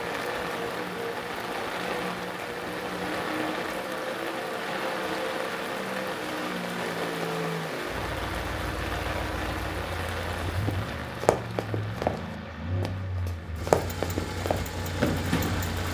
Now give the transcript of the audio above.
(no speech)